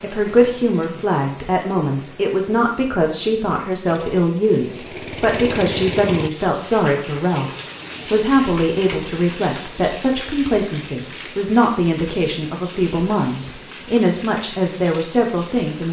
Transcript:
If her good humour flagged at moments, it was not because she thought herself ill-used, but because she suddenly felt sorry for Ralph, was happily able to reflect that such complacency was not the indication of a feeble mind, inasmuch as there were several things in